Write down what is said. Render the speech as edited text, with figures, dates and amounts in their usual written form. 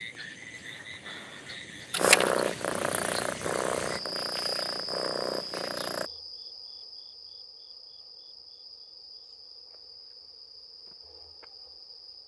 (no speech)